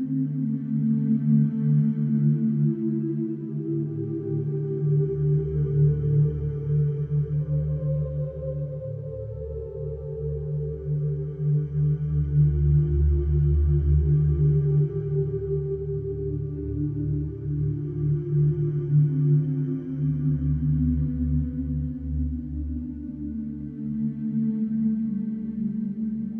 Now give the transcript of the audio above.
(no speech)